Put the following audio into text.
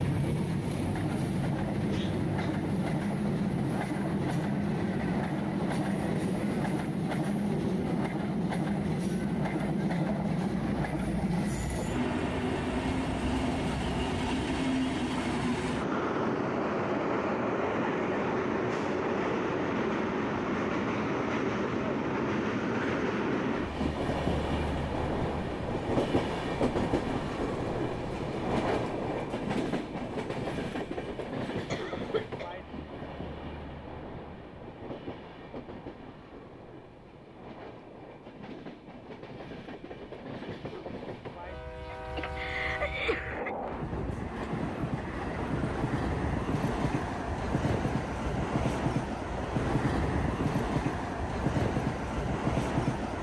(no speech)